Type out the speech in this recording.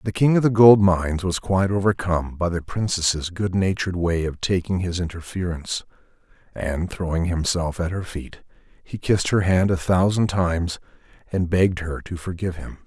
The king of the gold mines was quite overcome by the princess's good-natured way of taking his interference, and, throwing himself at her feet, he kissed her hand 1,000 times and begged her to forgive him.